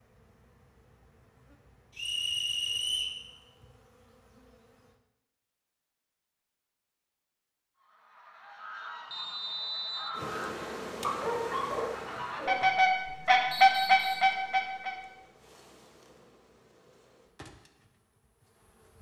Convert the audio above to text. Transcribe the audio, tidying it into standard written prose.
(no speech)